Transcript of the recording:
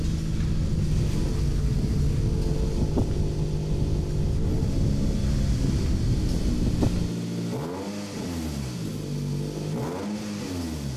(no speech)